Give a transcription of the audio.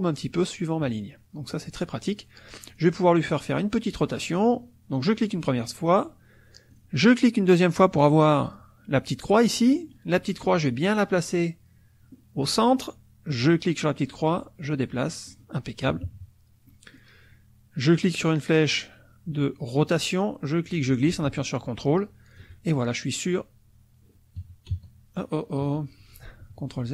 un petit peu suivant ma ligne. Donc ça c'est très pratique. Je vais pouvoir lui faire une petite rotation. Donc je clique une première fois, je clique une deuxième fois pour avoir la petite croix ici. La petite croix, je vais bien la placer au centre. Je clique sur la petite croix, je déplace, impeccable. Je clique sur une flèche de rotation, je clique, je glisse en appuyant sur CTRL. Et voilà, je suis sûr. CTRL Z.